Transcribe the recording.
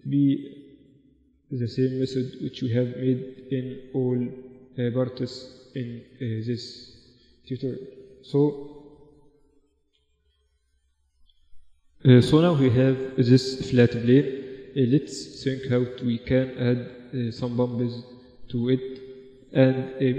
be the same method which we have made in all parts in this tutorial. So now we have this flat plane. Let's think how we can add some bumps to it, and